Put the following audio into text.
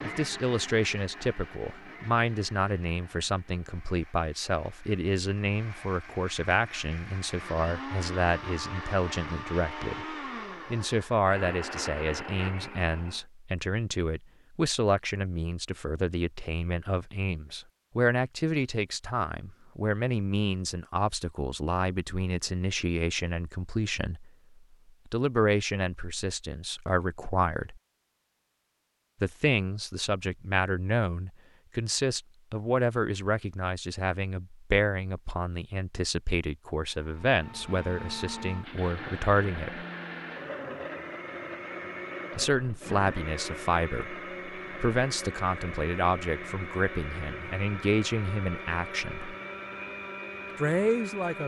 If this illustration is typical, mind is not a name for something complete by itself. It is a name for a course of action insofar as that is intelligently directed. Insofar, that is to say, as aims, ends, enter into it, with selection of means to further the attainment of aims. Where an activity takes time, where many means and obstacles lie between its initiation and completion, deliberation and persistence are required. The things, the subject matter known, consist of whatever is recognized as having a bearing upon the anticipated course of events, whether assisting or retarding it. A certain flabbiness of fiber prevents the contemplated object from gripping him and engaging him in action. Strays like a